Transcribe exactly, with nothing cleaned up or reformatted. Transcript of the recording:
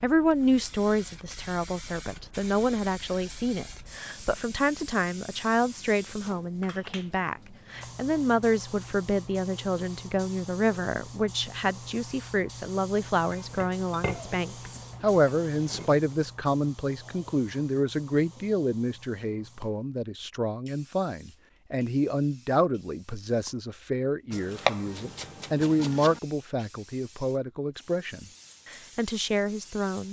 Everyone knew stories of this terrible serpent, though no one had actually seen it. But from time to time a child strayed from home and never came back, and then mothers would forbid the other children to go near the river, which had juicy fruits and lovely flowers growing along its banks. However, in spite of this commonplace conclusion, there is a great deal in Mister Hay's poem that is strong and fine, and he undoubtedly possesses a fair ear for music and a remarkable faculty of poetical expression. And to share his throne